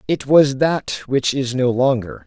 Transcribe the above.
It was that which is no longer.